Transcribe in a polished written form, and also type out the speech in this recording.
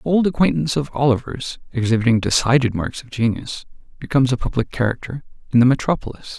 old acquaintance of Oliver's, exhibiting decided marks of genius, becomes a public character in the metropolis.